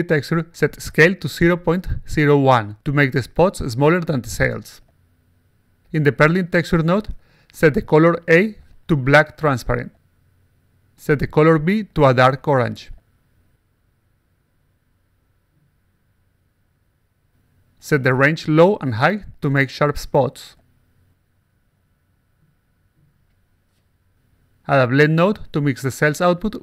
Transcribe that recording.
texture, set scale to 0.01 to make the spots smaller than the sails. In the Perlin texture node, set the color A to black transparent. Set the color B to a dark orange. Set the range low and high to make sharp spots. Add a blend node to mix the sails output